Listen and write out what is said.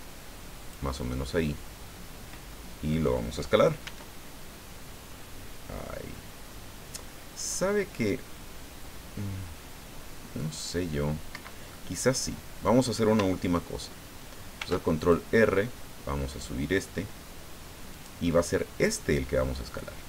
más o menos ahí, y lo vamos a escalar. Ahí. ¿Sabe que? No sé yo, quizás sí. Vamos a hacer una última cosa. Vamos a control R, vamos a subir este, y va a ser este el que vamos a escalar.